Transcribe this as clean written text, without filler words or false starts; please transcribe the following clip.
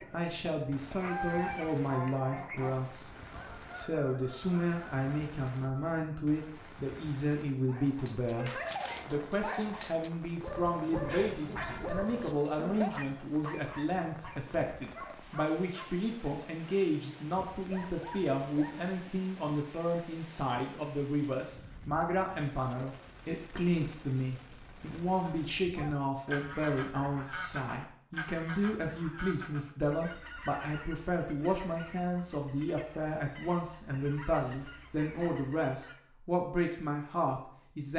I shall be solitary all my life, perhaps. So the sooner I make up my mind to it, the easier it will be to bear. The question having been strongly debated, an amicable arrangement was at length effected, by which Filippo engaged not to interfere with anything on the Florentine side of the rivers Magra and Panaro. It clings to me. It won't be shaken off or buried out of sight. You can do as you please, Miss Devon, but I prefer to wash my hands of the affair at once and entirely, than all the rest. What breaks my heart is